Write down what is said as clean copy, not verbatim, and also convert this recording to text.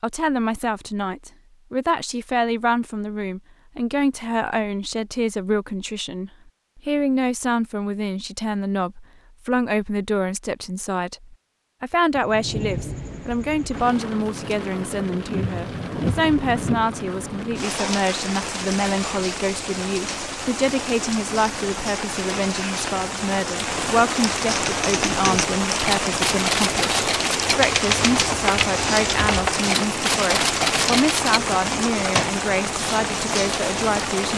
I'll tell them myself tonight." With that she fairly ran from the room, and going to her own, shed tears of real contrition. Hearing no sound from within, she turned the knob, flung open the door and stepped inside. "I found out where she lives, but I'm going to bundle them all together and send them to her." His own personality was completely submerged in that of the melancholy ghost-ridden youth, who, dedicating his life to the purpose of avenging his father's murder, welcomed death with open arms when his purpose had been accomplished. At breakfast, Mr. Southard carried Anne off to meet Mr. Forrest, while Miss Southard, Miriam and Grace decided to go for a drive through to